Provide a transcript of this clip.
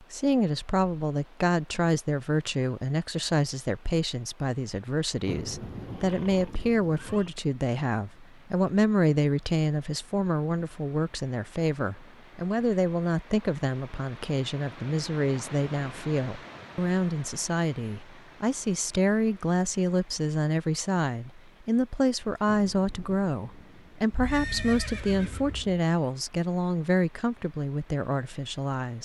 Seeing it is probable that God tries their virtue and exercises their patience by these adversities, that it may appear what fortitude they have, and what memory they retain of his former wonderful works in their favor, and whether they will not think of them upon occasion of the miseries they now feel. Around in society, I see starry, glassy ellipses on every side, in the place where eyes ought to grow, and perhaps most of the unfortunate owls get along very comfortably with their artificial eyes.